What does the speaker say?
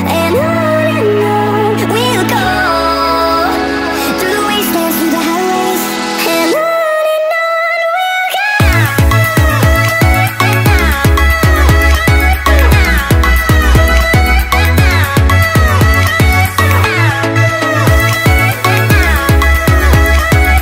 and on we'll go, through the wastelands, through the highways, and on we'll go.